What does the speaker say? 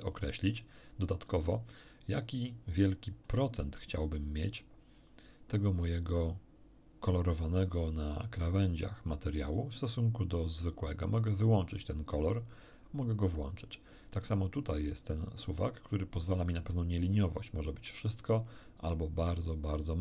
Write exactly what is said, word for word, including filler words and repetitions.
określić dodatkowo, jaki wielki procent chciałbym mieć tego mojego kolorowanego na krawędziach materiału w stosunku do zwykłego. Mogę wyłączyć ten kolor, mogę go włączyć. Tak samo tutaj jest ten suwak, który pozwala mi na pewną nieliniowość. Może być wszystko albo bardzo, bardzo